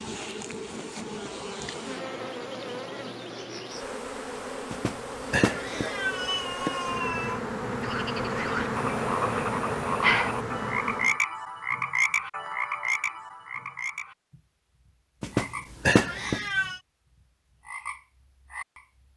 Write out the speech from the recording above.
(no speech)